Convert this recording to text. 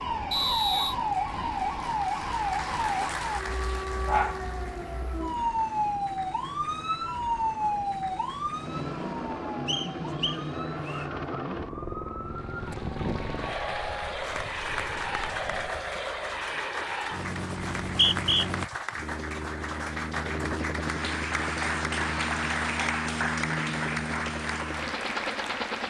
(no speech)